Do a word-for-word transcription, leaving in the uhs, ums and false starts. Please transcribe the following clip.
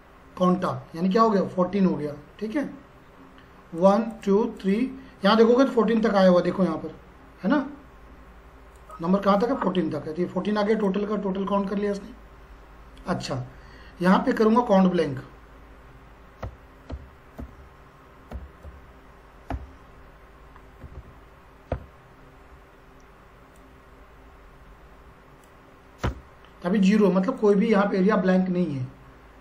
Konta, यानी क्या हो गया फोर्टीन हो गया, ठीक है। वन टू थ्री, यहाँ देखोगे तो फोर्टीन तक आया हुआ, देखो यहाँ पर है ना, नंबर कहाँ तक है, फोर्टीन तक है, तो ये फोर्टीन आ गया टोटल का, टोटल काउंट कर लिया इसने। अच्छा, यहाँ पे करूँगा काउंट ब्लैंक, अभी जीरो, मतलब कोई भी यहाँ पे एरिया ब्लैंक नहीं है,